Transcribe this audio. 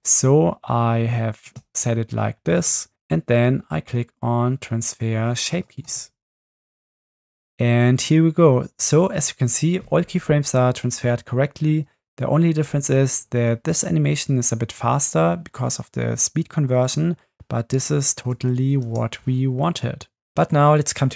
So I have set it like this, and then I click on transfer shape keys. And here we go. So as you can see, all keyframes are transferred correctly. The only difference is that this animation is a bit faster because of the speed conversion, but this is totally what we wanted. But now let's come to